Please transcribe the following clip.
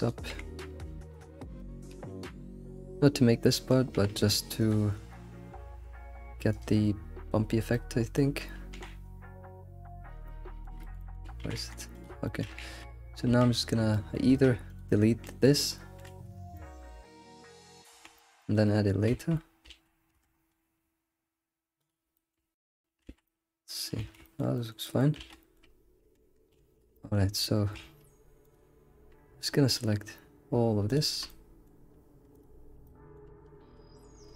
up. Not to make this part, but just to get the bumpy effect, I think. Where is it? Okay. So now I'm just gonna either delete this and then add it later. Let's see. Oh, this looks fine. Alright, so I'm just gonna select all of this.